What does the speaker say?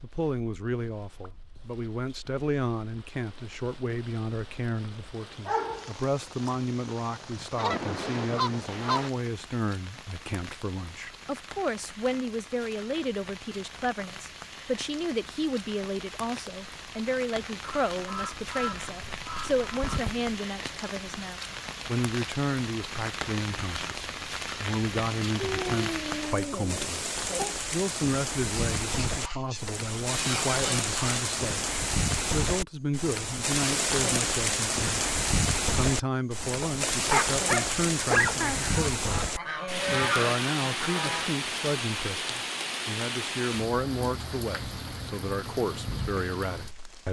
The pulling was really awful, but we went steadily on and camped a short way beyond our cairn of the 14th. Abreast the Monument Rock we stopped, and seeing Evans a long way astern, I camped for lunch. Of course, Wendy was very elated over Peter's cleverness, but she knew that he would be elated also, and very likely crow and thus betray himself, so at once her hand went out to cover his mouth. When we returned, he was practically unconscious, and when we got him into the tent, quite comatose. Wilson rested his leg as much as possible by walking quietly beside the sledge. The result has been good, and tonight there's much less information. Sometime before lunch, we picked up the return track at the pulling site. There are now 3 distinct sledging pistons. We had to steer more and more to the west, so that our course was very erratic.